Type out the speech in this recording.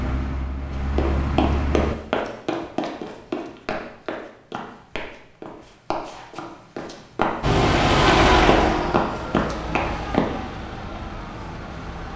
(no speech)